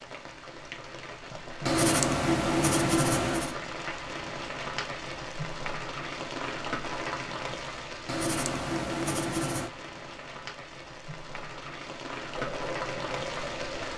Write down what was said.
(no speech)